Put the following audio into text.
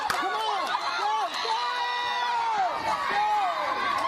(no speech)